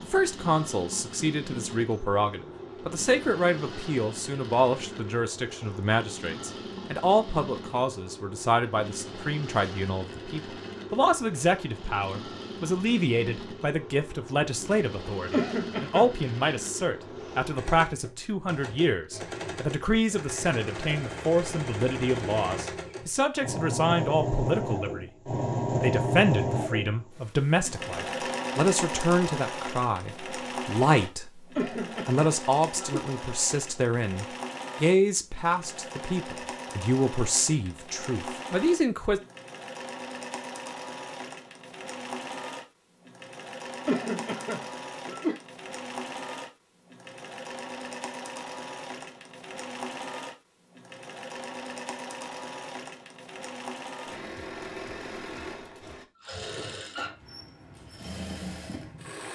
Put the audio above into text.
The first consuls succeeded to this regal prerogative, but the sacred right of appeal soon abolished the jurisdiction of the magistrates, and all public causes were decided by the supreme tribunal of the people. The loss of executive power was alleviated by the gift of legislative authority, and Ulpian might assert, after the practice of 200 years, that the decrees of the Senate obtained the force and validity of laws. His subjects had resigned all political liberty. They defended the freedom of domestic life. Let us return to that cry, light, and let us obstinately persist therein. Gaze past the people, and you will perceive truth. Are these